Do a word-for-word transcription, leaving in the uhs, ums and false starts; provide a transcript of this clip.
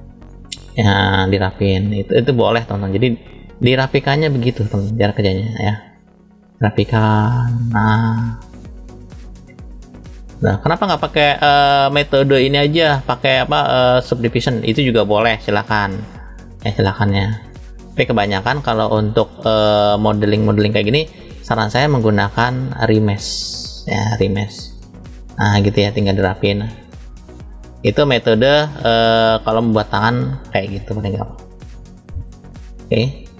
ya dirapin. Itu itu boleh teman-teman. Jadi dirapikannya begitu teman, cara kerjanya ya. Rapikan. Nah, nah kenapa nggak pakai uh, metode ini aja, pakai apa uh, subdivision? Itu juga boleh, silakan ya, silakan ya. Tapi kebanyakan kalau untuk uh, modeling modeling kayak gini, saran saya menggunakan remesh ya, remesh. Nah gitu ya, tinggal dirapin. Itu metode uh, kalau membuat tangan kayak gitu paling gampang. Oke. Okay.